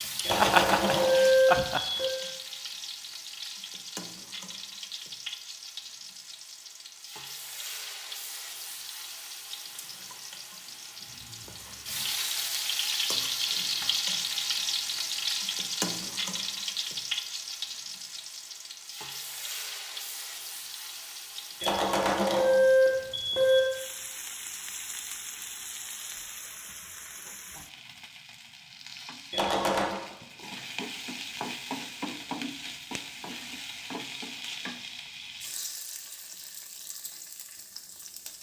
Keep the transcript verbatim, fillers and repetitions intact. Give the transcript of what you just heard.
(no speech)